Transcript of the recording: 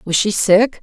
Was she sick?